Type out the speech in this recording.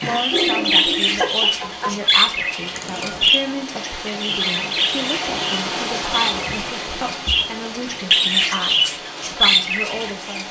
Paul sat back in the orchard in the apple tree while experiments with Billy began. She looked at him through the twilight with reproach and a weakness in her eyes. "Father," her older son